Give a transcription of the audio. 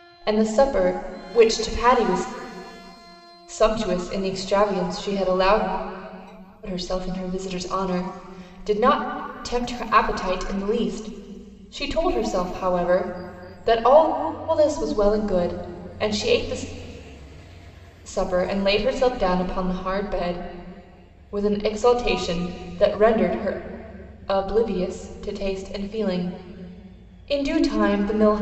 and the supper, which to Patty was sumptuous in the extravagance she had allowed herself in her visitor's honor, did not tempt her appetite in the least. She told herself, however, that all this was well and good, and she ate the supper and laid herself down upon the hard bed with an exaltation that rendered her oblivious to taste and feeling. In due time the mill